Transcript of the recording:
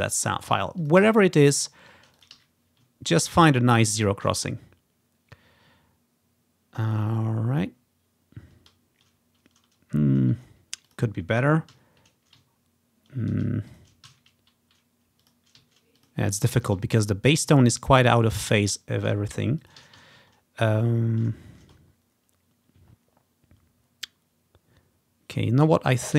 that sound file. Wherever it is, just find a nice zero crossing. All right. Could be better. Yeah, it's difficult because the bass tone is quite out of phase of everything. Okay, you know what I think?